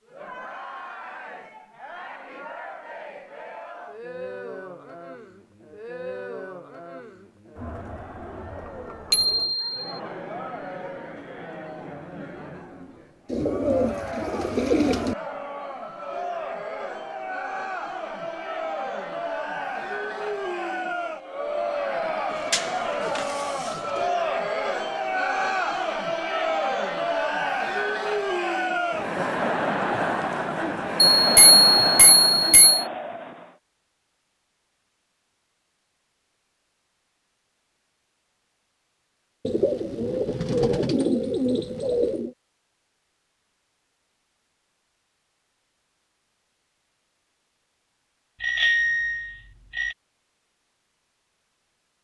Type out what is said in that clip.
Surprise! Happy birthday, Phil!